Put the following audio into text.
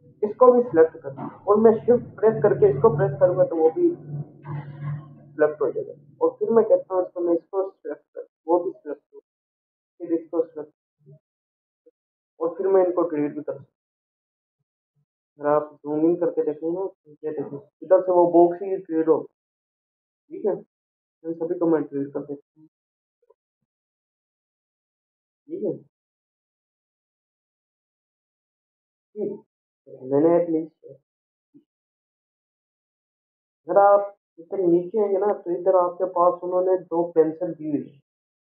इसको भी सिलेक्ट करना और मैं शिफ्ट प्रेस करके इसको प्रेस करूंगा तो वो भी सिलेक्ट हो जाएगा। और फिर मैं कहता हूँ इसको मैं इसको सिलेक्ट कर, वो भी सिलेक्ट हो, फिर इसको सिलेक्ट और फिर मैं इनको डिलीट भी कर सकता हूँ। अगर आप जूम इन करके देखेंगे ना, ये देखिए इधर से वो बॉक्स ही डिलीट हो, ठीक है। इन सभी को मैं डिलीट कर देता हूँ, ठीक है। मैंने एक लिंक, अगर आप इधर नीचे आएंगे ना तो इधर आपके पास उन्होंने 2 पेंसिल दी हुई है,